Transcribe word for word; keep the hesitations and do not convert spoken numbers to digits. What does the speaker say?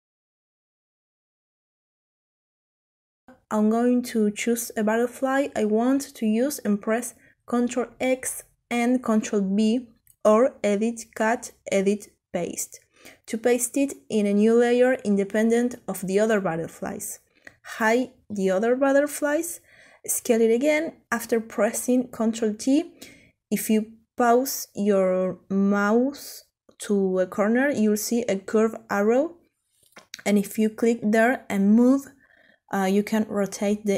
I'm going to choose a butterfly I want to use and press control X and control B or edit, cut, edit, paste to paste it in a new layer independent of the other butterflies. Hide the other butterflies, scale it again after pressing control T. If you pause your mouse to a corner, you'll see a curved arrow, and if you click there and move, Uh, you can rotate the